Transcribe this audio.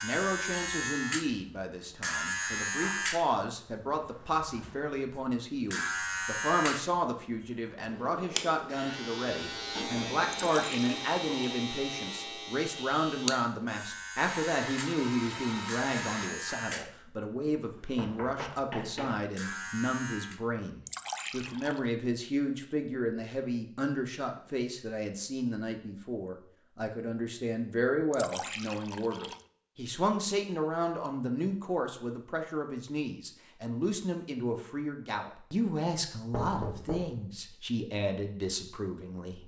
Narrow chances indeed by this time, for the brief pause had brought the posse fairly upon his heels. The farmer saw the fugitive and brought his shotgun to the ready, and Black Bart, in an agony of impatience, raced round and round the mast. After that he knew he was being dragged onto a saddle, but a wave of pain rushed up his side and numbed his brain. With the memory of his huge figure and the heavy, undershot face that I had seen the night before, I could understand very well knowing Wardrop. He swung Satan around on the new course with the pressure of his knees, and loosened him into a freer gallop. "You ask a lot of things," she added disapprovingly.